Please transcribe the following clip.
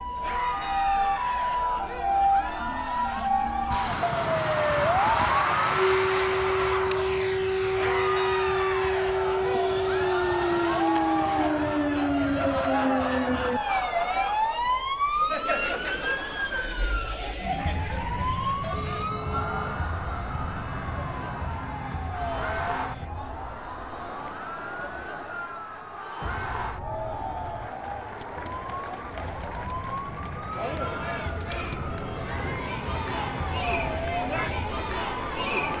(no speech)